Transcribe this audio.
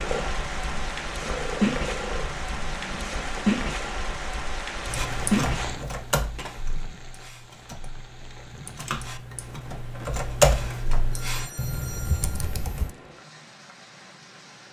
(no speech)